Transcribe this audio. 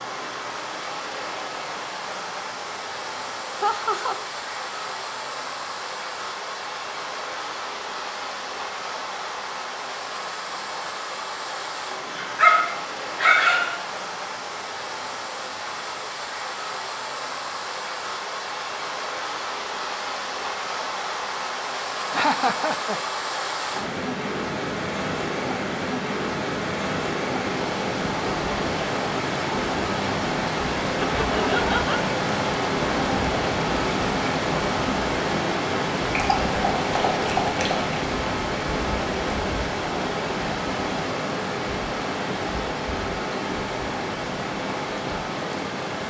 (no speech)